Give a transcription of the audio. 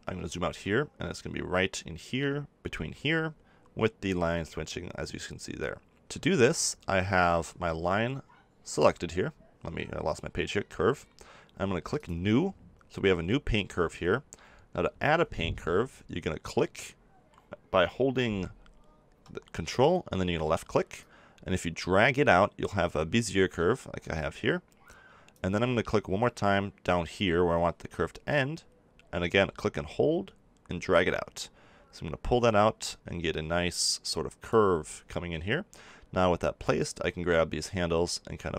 I'm going to zoom out here, and it's going to be right in here, between here, with the line switching, as you can see there. To do this, I have my line selected here. I lost my page here, curve. I'm going to click new, so we have a new paint curve here. Now to add a paint curve, you're going to click by holding the Control, and then you're going to left click. And if you drag it out, you'll have a Bezier curve, like I have here. And then I'm going to click one more time down here where I want the curve to end. And again, click and hold and drag it out. So I'm going to pull that out and get a nice sort of curve coming in here. Now with that placed, I can grab these handles and kind of